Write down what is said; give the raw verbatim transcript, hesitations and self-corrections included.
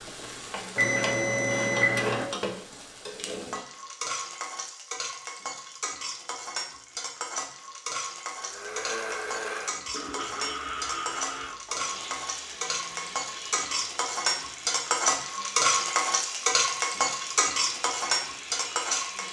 (no speech)